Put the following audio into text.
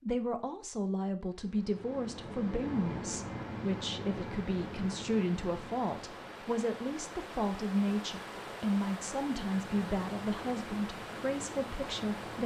They were also liable to be divorced for barrenness, which, if it could be construed into a fault, was at least the fault of nature, and might sometimes be that of the husband. Graceful picture